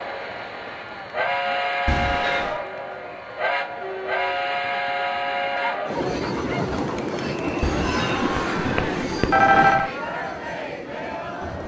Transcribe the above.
(no speech)